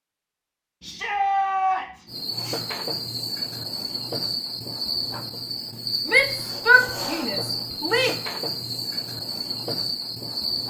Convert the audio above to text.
Shit! Mr. Penis, leave!